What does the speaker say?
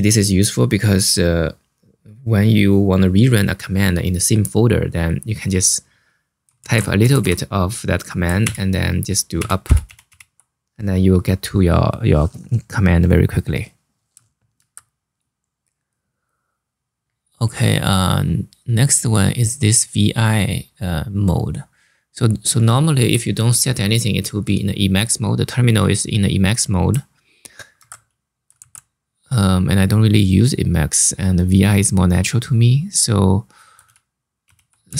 This is useful because when you want to rerun a command in the same folder, then you can just type a little bit of that command and then just do up, and then you will get to your command very quickly. Okay, next one is this VI mode. So normally if you don't set anything, it will be in the Emacs mode. The terminal is in the Emacs mode. And I don't really use Emacs, and the VI is more natural to me. So